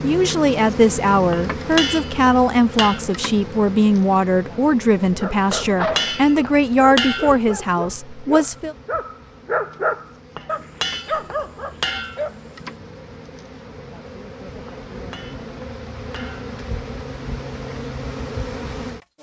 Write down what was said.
Usually at this hour, herds of cattle and flocks of sheep were being watered or driven to pasture, and the great yard before his house was filled.